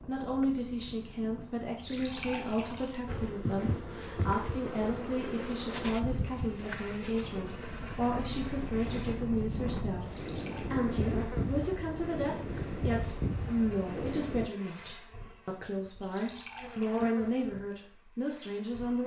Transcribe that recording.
Not only did he shake hands, but actually came out to the taxi with them, asking Annesley if he should tell his cousins of her engagement, or if she preferred to give the news herself. "And you? Will you come to the desk? Yet no, it is better not. Not close by, nor in the neighborhood. No strangers on the